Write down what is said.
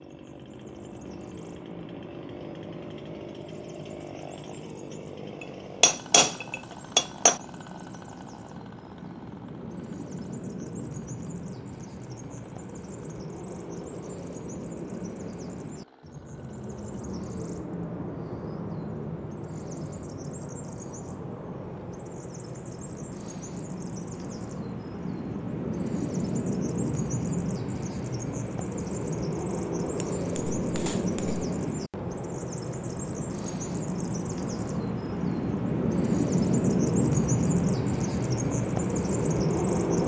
(no speech)